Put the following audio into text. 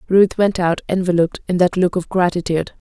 Ruth went out enveloped in that look of gratitude.